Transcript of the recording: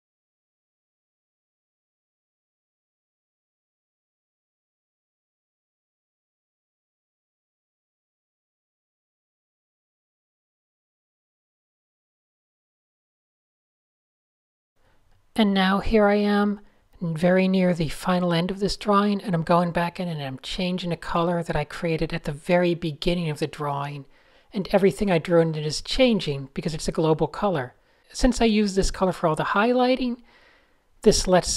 And now here I am very near the final end of this drawing, and I'm going back in and I'm changing a color that I created at the very beginning of the drawing, and everything I drew in it is changing because it's a global color. Since I use this color for all the highlighting, this lets